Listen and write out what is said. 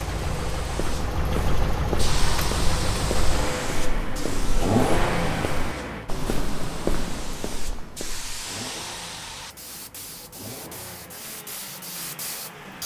(no speech)